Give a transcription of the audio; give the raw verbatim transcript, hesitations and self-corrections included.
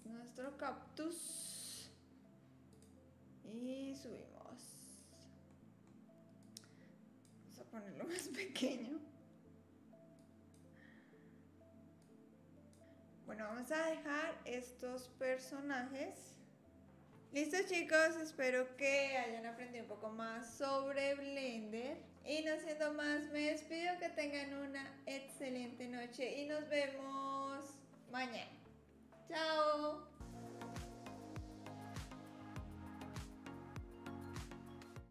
nuestro cactus y subimos. Vamos a ponerlo más pequeño. Bueno, vamos a dejar estos personajes. Listo, chicos, espero que hayan aprendido un poco más sobre Blender. Y no siendo más, me despido, que tengan una excelente noche y nos vemos mañana. Chao.